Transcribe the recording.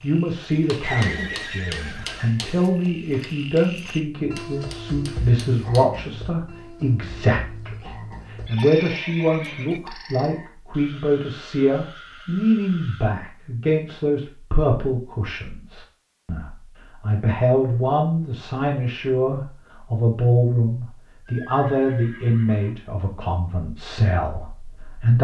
You must see the carriage, Jane, and tell me if you don't think it will suit Mrs. Rochester exactly. And whether she won't look like Queen Boadicea leaning back against those purple cushions. I beheld one the cynosure of a ballroom, the other the inmate of a convent cell.